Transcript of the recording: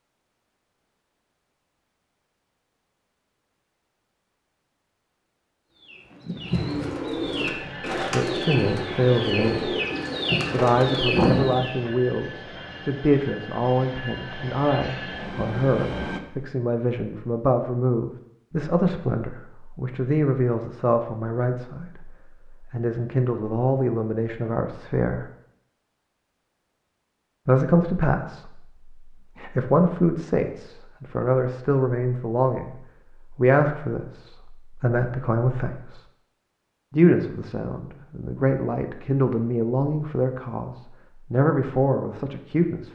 Fills in, with eyes with everlasting wheels, stood Beatrice, all intent, and I, on her, fixing my vision from above removed. This other splendor, which to thee reveals itself on my right side, and is enkindled with all the illumination of our sphere. Thus it comes to pass, if one food sates, and for another still remains the longing, we ask for this, and that decline with thanks. Dueness of the sound, and the great light kindled in me a longing for their cause, never before with such acuteness